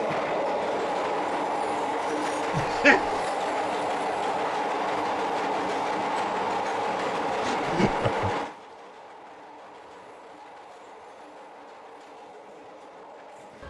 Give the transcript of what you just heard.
(no speech)